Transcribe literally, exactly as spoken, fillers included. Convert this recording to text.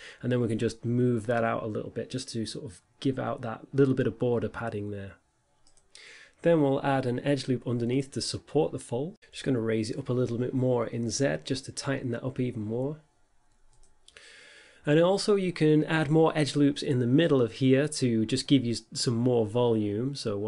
And then we can just move that out a little bit just to sort of give out that little bit of border padding there. Then we'll add an edge loop underneath to support the fold. Just going to raise it up a little bit more in Z just to tighten that up even more. And also you can add more edge loops in the middle of here to just give you some more volume. So